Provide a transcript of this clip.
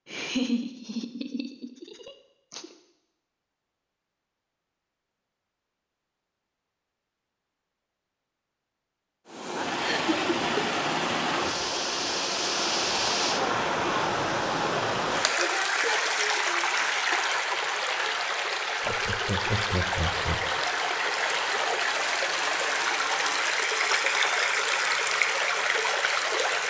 (no speech)